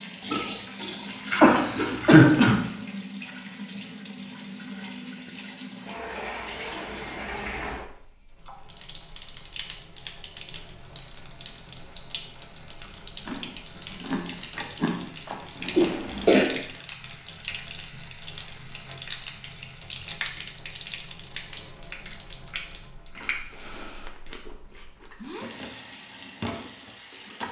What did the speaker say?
(no speech)